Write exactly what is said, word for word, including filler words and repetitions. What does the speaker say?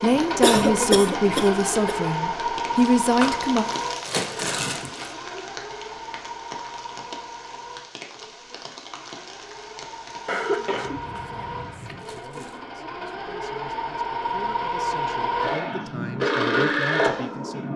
Laying down his sword before the sovereign, he resigned command.